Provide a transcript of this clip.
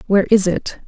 Where is it?